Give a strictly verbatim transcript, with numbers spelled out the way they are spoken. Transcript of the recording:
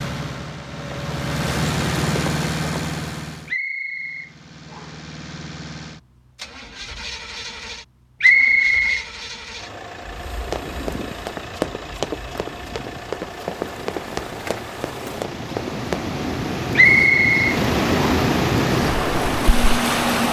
(no speech)